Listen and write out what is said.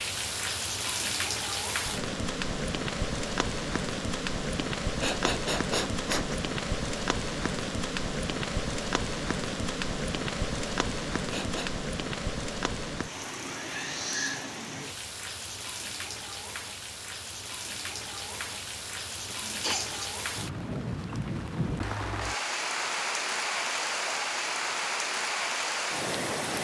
(no speech)